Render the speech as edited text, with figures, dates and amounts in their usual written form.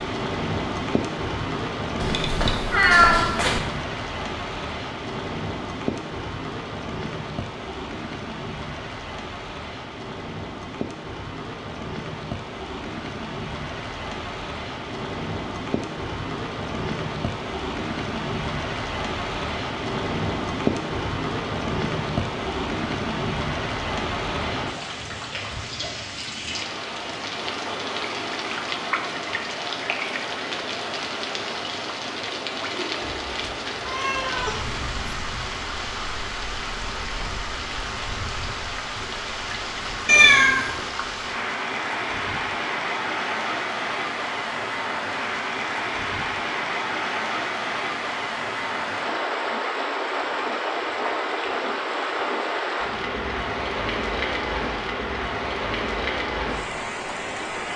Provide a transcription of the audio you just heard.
(no speech)